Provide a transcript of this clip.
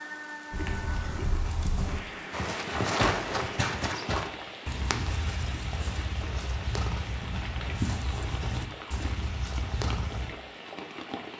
(no speech)